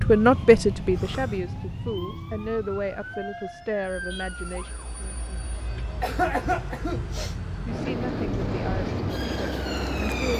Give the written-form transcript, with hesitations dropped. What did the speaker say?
'Twere not better to be the shabbiest of fools, and know the way up the little stair of imagination. You see nothing but the eyes of the future, and feel